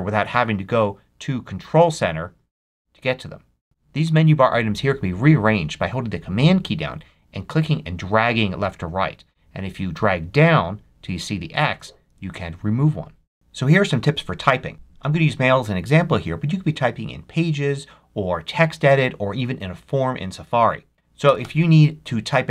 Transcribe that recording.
without having to go to Control Center to get to them. These menu bar items here can be rearranged by holding the Command key down and clicking and dragging left to right. And if you drag down till you see the X, you can remove one. So here are some tips for typing. I'm going to use Mail as an example here, but you could be typing in Pages or TextEdit or even in a form in Safari. So if you need to type